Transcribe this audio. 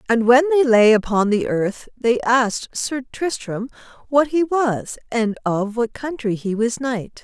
And when they lay upon the earth, they asked Sir Tristram what he was, and of what country he was knight.